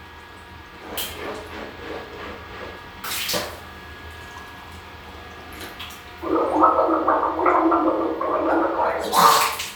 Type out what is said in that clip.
(no speech)